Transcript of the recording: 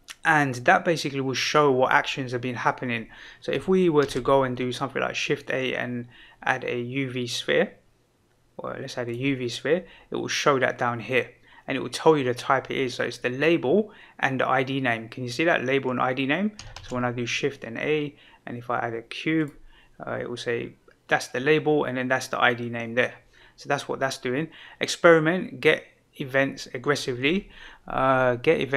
and that basically will show what actions have been happening. So if we were to go and do something like Shift A and add a UV sphere, or let's add a UV sphere, it will show that down here, and it will tell you the type it is. So it's the label and the ID name. Can you see that label and ID name? So when I do Shift and A, and if I add a cube, it will say that's the label, and then that's the ID name there. So that's what that's doing. Experiment, get events aggressively, get events